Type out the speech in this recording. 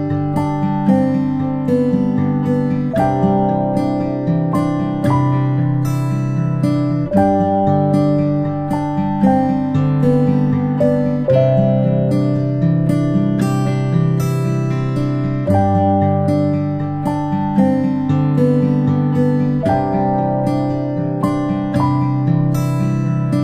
(no speech)